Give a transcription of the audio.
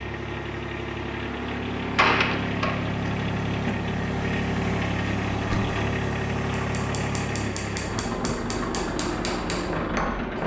(no speech)